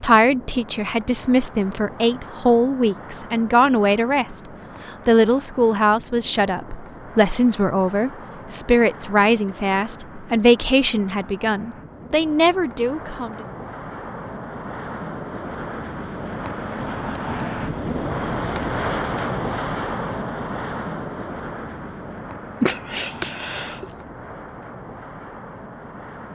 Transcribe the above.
tired teacher had dismissed them for 8 whole weeks and gone away to rest. The little schoolhouse was shut up. Lessons were over, spirits rising fast, and vacation had begun. They never do come to...